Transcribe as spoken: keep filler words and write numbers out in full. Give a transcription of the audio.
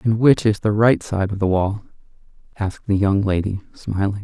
"And which is the right side of the wall?" asked the young lady, smiling.